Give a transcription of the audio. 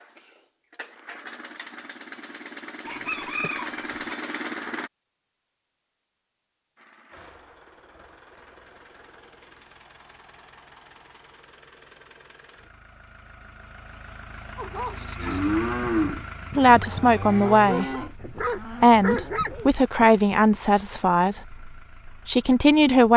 Allowed to smoke on the way, and, with her craving unsatisfied, she continued her way